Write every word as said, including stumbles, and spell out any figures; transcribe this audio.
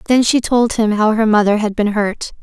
Then she told him how her mother had been hurt.